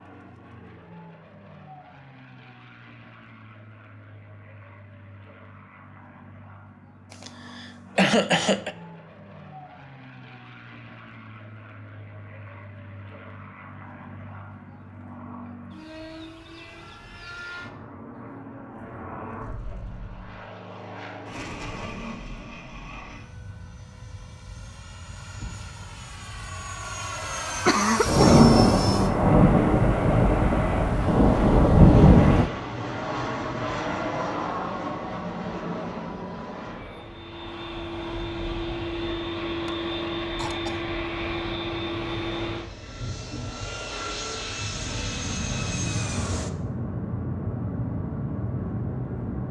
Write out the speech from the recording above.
(no speech)